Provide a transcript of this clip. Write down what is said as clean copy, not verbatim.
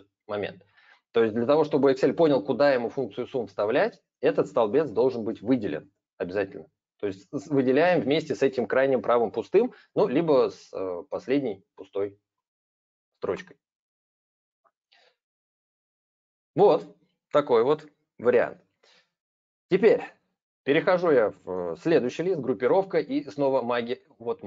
момент. То есть для того, чтобы Excel понял, куда ему функцию sum вставлять, этот столбец должен быть выделен обязательно. То есть выделяем вместе с этим крайним правым пустым, ну, либо с последней пустой строчкой. Вот такой вот вариант. Теперь перехожу я в следующий лист, группировка, и снова магия. Вот